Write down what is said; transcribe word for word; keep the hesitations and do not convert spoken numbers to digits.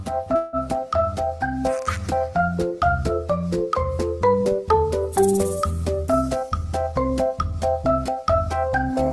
(no speech)